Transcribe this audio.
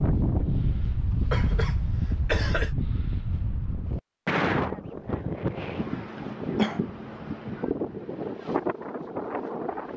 (no speech)